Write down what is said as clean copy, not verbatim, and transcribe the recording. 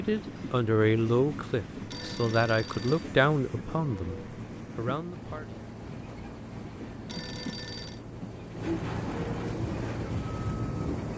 under a low cliff so that I could look down upon them. Around the party.